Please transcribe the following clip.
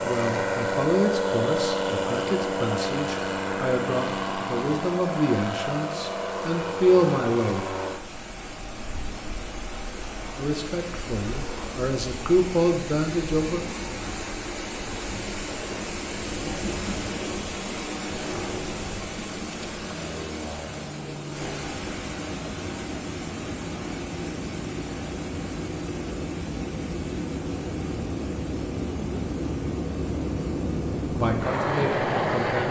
Well, following its course, to track its passage, I adopt the wisdom of the ancients and feel my way respectfully, or as a crippled bandage over. By cultivating a companion